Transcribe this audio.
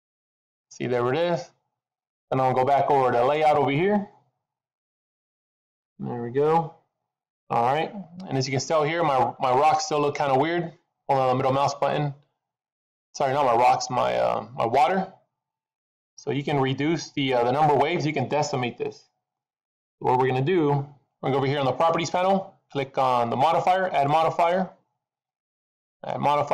See, there it is. And I'm going to go back over to layout over here. There we go. All right. And as you can tell here, my rocks still look kind of weird. Hold on the middle mouse button. Sorry, not my rocks, my water. So you can reduce the number of waves. You can decimate this. What we're going to do, we're going to go over here on the properties panel. Click on the modifier, add modifier. Add modifier.